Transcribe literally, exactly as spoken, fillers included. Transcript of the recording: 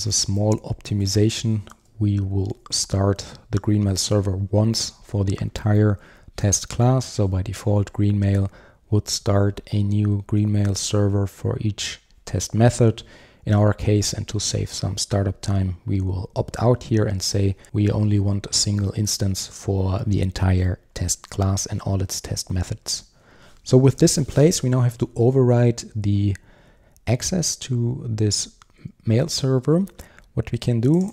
As a small optimization, we will start the Greenmail server once for the entire test class. So by default, Greenmail would start a new Greenmail server for each test method. In our case, and to save some startup time, we will opt out here and say we only want a single instance for the entire test class and all its test methods. So with this in place, we now have to override the access to this mail server. What we can do